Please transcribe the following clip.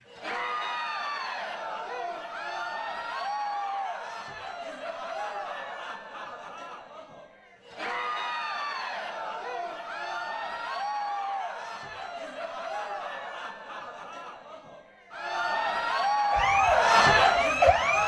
(no speech)